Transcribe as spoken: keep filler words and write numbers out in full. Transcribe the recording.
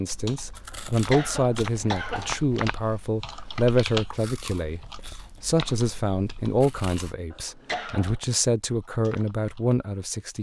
instance, and on both sides of his neck a true and powerful levator claviculae, such as is found in all kinds of apes, and which is said to occur in about one out of sixty